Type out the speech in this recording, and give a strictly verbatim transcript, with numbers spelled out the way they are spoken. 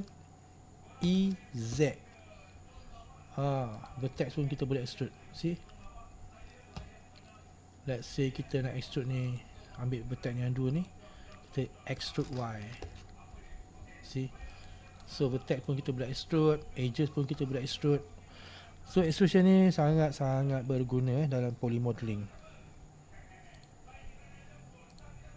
E Z. Ah, vertex pun kita boleh extrude. See? Let's say kita nak extrude ni, ambil vertex yang dua ni, kita extrude Y. See? So vertex pun kita boleh extrude, edges pun kita boleh extrude. So extrusion ni sangat-sangat berguna dalam poly modeling.